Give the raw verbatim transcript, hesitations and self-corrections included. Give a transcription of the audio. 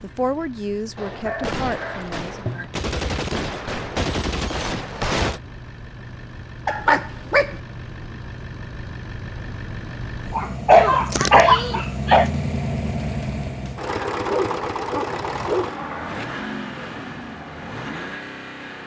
The forward U's were kept apart from those in our